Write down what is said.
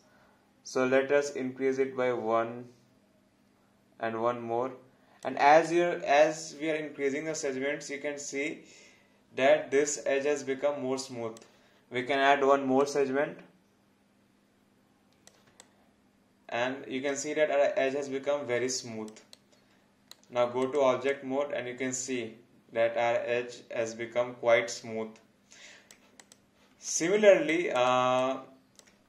So let us increase it by 1 and 1 more. And as we are increasing the segments, you can see that this edge has become more smooth. We can add one more segment, and you can see that our edge has become very smooth. Now go to object mode and you can see that our edge has become quite smooth. Similarly,